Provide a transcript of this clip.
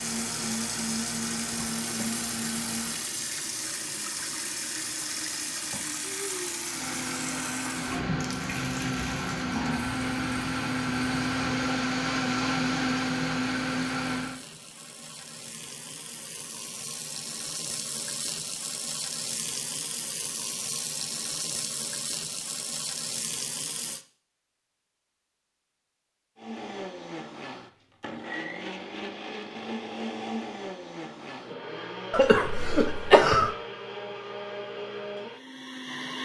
(no speech)